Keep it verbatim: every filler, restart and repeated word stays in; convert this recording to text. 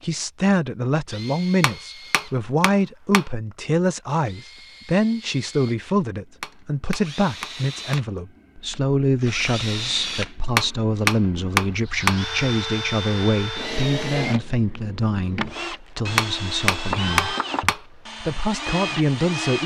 He stared at the letter long minutes with wide open, tearless eyes. Then she slowly folded it and put it back in its envelope. Slowly the shudders that passed over the limbs of the Egyptian chased each other away, faintly and faintly dying, till he was himself again. The past can't be undone so